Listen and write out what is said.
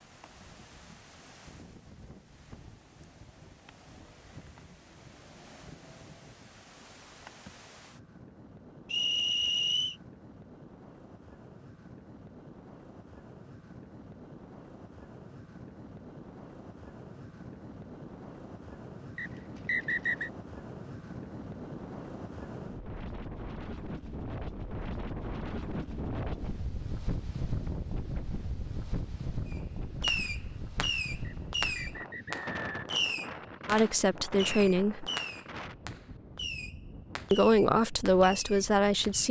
Not accept their training. Going off to the west was that I should see